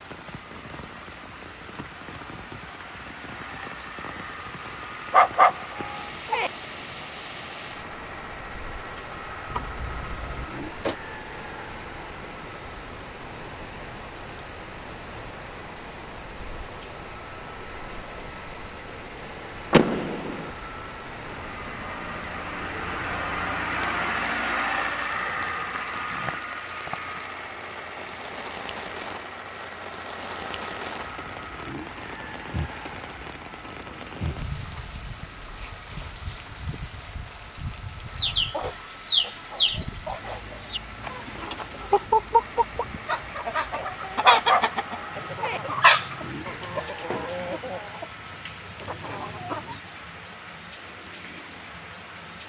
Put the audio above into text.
(no speech)